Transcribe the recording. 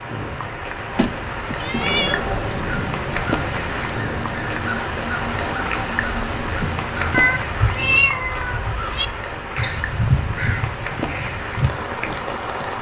(no speech)